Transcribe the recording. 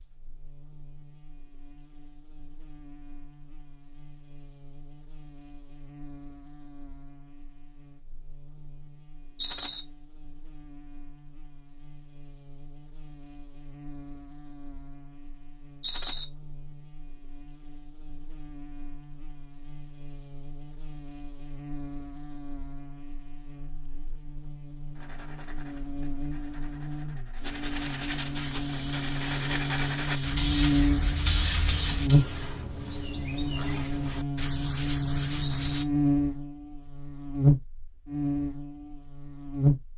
(no speech)